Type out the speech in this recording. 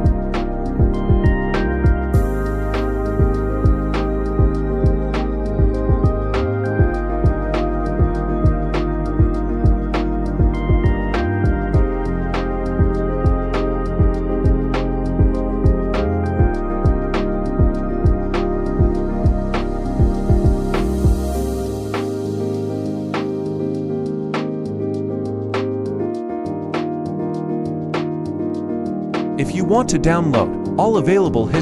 If you want to download all available